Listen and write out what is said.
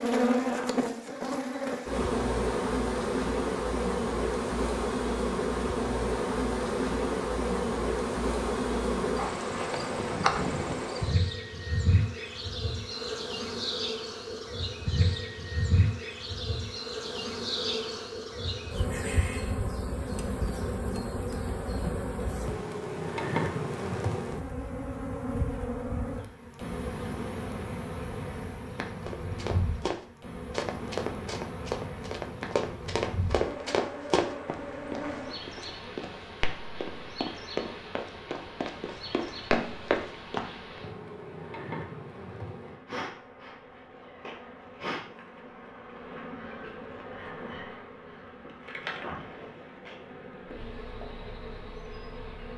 (no speech)